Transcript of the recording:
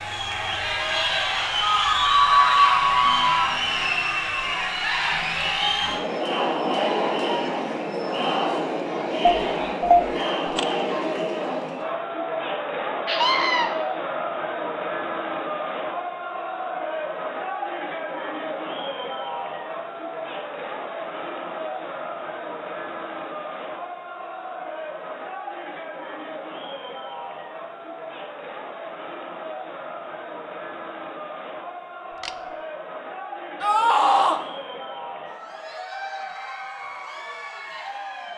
(no speech)